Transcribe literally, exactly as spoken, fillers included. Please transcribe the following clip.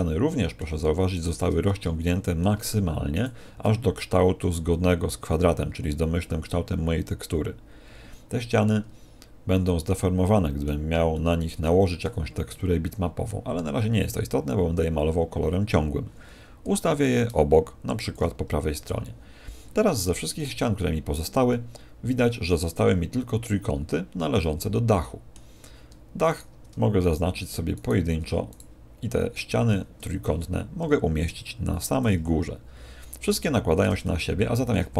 również, proszę zauważyć, zostały rozciągnięte maksymalnie aż do kształtu zgodnego z kwadratem, czyli z domyślnym kształtem mojej tekstury. Te ściany będą zdeformowane, gdybym miał na nich nałożyć jakąś teksturę bitmapową, ale na razie nie jest to istotne, bo będę je malował kolorem ciągłym. Ustawię je obok, na przykład po prawej stronie. Teraz ze wszystkich ścian, które mi pozostały, widać, że zostały mi tylko trójkąty należące do dachu. Dach mogę zaznaczyć sobie pojedynczo i te ściany trójkątne mogę umieścić na samej górze. Wszystkie nakładają się na siebie, a zatem jak